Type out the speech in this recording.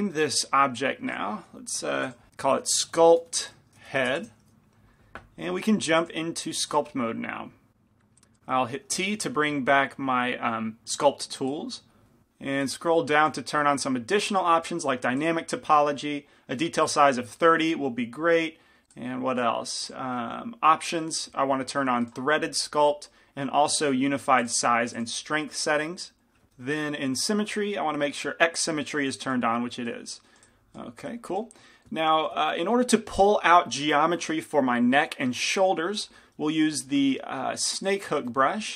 this object now. Let's call it sculpt head. And we can jump into sculpt mode now. I'll hit T to bring back my sculpt tools and scroll down to turn on some additional options like dynamic topology. A detail size of 30 will be great. And what else? Options, I want to turn on threaded sculpt and also unified size and strength settings. Then in symmetry, I want to make sure X symmetry is turned on, which it is. Okay, cool. Now, in order to pull out geometry for my neck and shoulders, we'll use the snake hook brush.